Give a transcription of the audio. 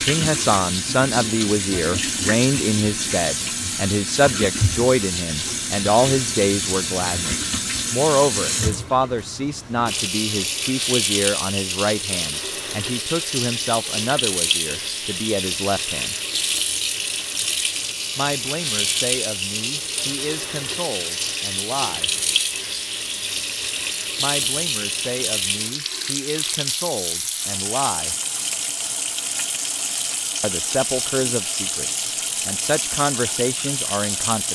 King Hassan, son of the Wazir, reigned in his stead, and his subjects joyed in him, and all his days were gladness. Moreover, his father ceased not to be his chief Wazir on his right hand, and he took to himself another Wazir to be at his left hand. My blamers say of me, he is consoled, and lie. My blamers say of me, he is consoled, and lie. Are the sepulchres of secrets, and such conversations are in confidence.